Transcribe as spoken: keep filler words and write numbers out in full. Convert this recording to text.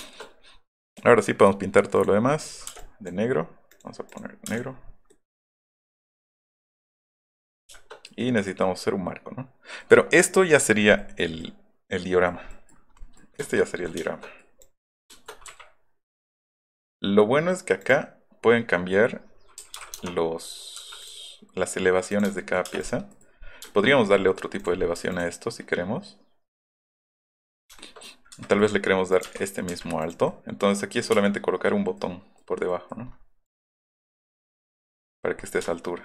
Ahora sí podemos pintar todo lo demás de negro. Vamos a poner negro. Y necesitamos hacer un marco, ¿no? Pero esto ya sería el, el diorama. Este ya sería el diorama. Lo bueno es que acá pueden cambiar los, las elevaciones de cada pieza. Podríamos darle otro tipo de elevación a esto si queremos. Tal vez le queremos dar este mismo alto. Entonces aquí es solamente colocar un botón por debajo, ¿no? Para que esté a esa altura.